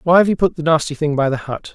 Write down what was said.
Why have you put the nasty thing by the hut?